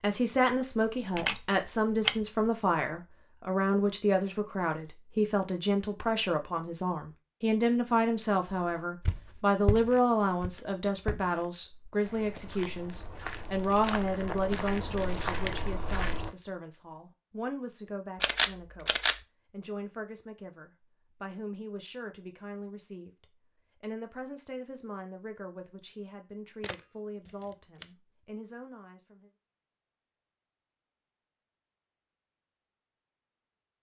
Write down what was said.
As he sat in the smoky hut, at some distance from the fire, around which the others were crowded, he felt a gentle pressure upon his arm. He indemnified himself, however, by the liberal allowance of desperate battles, grisly executions, and raw head and bloody bone stories with which he astonished the servants' hall. One was to go back to Glennaquoich, and join Fergus MacIvor, by whom he was sure to be kindly received, and in the present state of his mind the rigour with which he had been treated fully absolved him, in his own eyes, from his